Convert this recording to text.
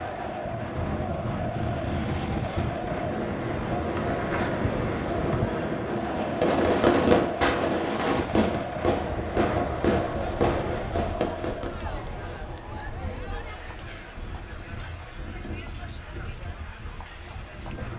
(no speech)